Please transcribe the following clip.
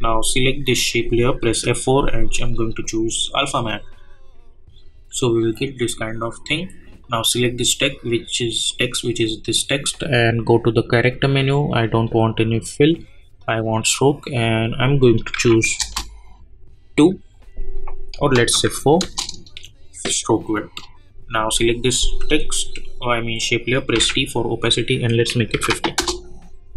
Now select this shape layer, press F4 and I'm going to choose alpha matte. So we will get this kind of thing. Now select this text which is this text and go to the character menu. I don't want any fill, I want stroke and I'm going to choose 2 or let's say 4 stroke width. Now select this text, shape layer, press T for opacity and let's make it 50.